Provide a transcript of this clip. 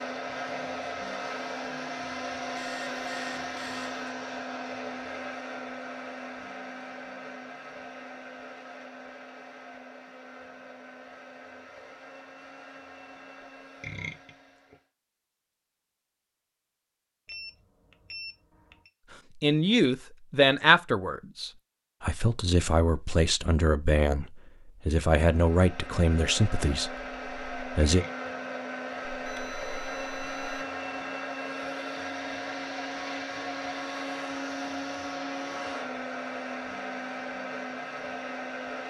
In youth, then afterwards. I felt as if I were placed under a ban, as if I had no right to claim their sympathies, as if...